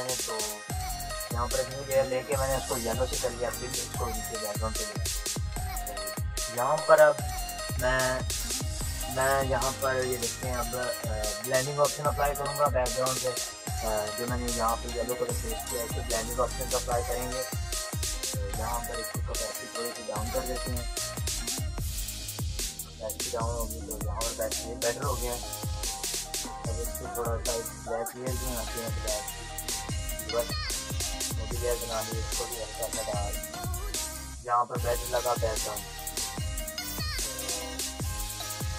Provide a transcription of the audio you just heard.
तो यहाँ पर एक न्यू लेयर लेके मैंने उसको येलो से कर लिया, फिर उसको नीचे बैकग्राउंड पे लिया। तो यहाँ पर अब मैं यहाँ पर ये देखते हैं अब ब्लेंडिंग ऑप्शन अप्लाई करूँगा बैकग्राउंड पे। जो मैंने यहाँ पर येलो कलर पेस्ट किया है ब्लेंडिंग ऑप्शन का अप्लाई करेंगे। तो यहाँ पर इसकी कैपेसिटी थोड़ी सी डाउन कर देते हैं, कैपेसिटी डाउन होगी तो यहाँ पर बैटरी बेटर हो गया। अब इसको थोड़ा सा ब्लैक लेयर भी आते हैं, ब्लैक बस मोदी लेयर बना दी, इसको भी हल्का सा डाल यहाँ पर बेटर लगा बैकग्राउंड।